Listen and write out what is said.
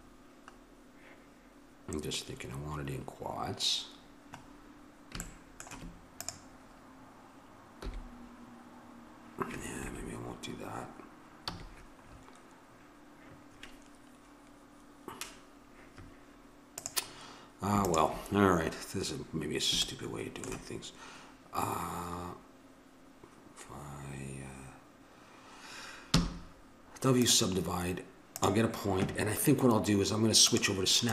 I'm just thinking I want it in quads. Yeah, maybe I won't do that. Well, all right. This is maybe a stupid way of doing things. If I W subdivide, I'll get a point, and I think what I'll do is I'm going to switch over to snap.